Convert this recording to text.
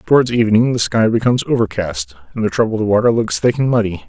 Towards evening, the sky becomes overcast, and the troubled water looks thick and muddy.